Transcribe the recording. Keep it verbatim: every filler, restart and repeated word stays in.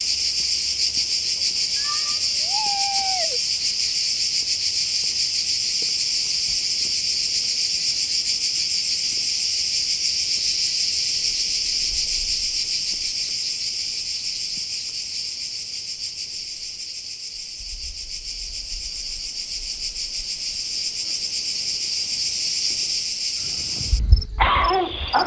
(no speech)